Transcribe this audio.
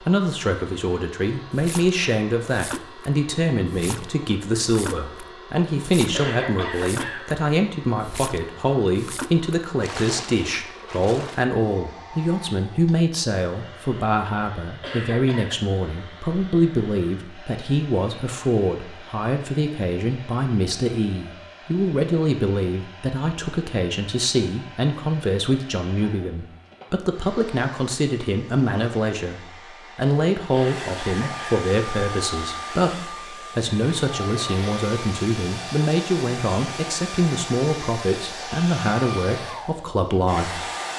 Another stroke of his auditory made me ashamed of that, and determined me to give the silver. And he finished so admirably that I emptied my pocket wholly into the collector's dish, bowl and all. The yachtsman who made sail for Bar Harbour the very next morning probably believed that he was a fraud hired for the occasion by Mr. E. You will readily believe that I took occasion to see and converse with John Newbigin. But the public now considered him a man of leisure, and laid hold of him for their purposes. But, as no such eliciting was open to him, the Major went on accepting the smaller profits and the harder work of club life.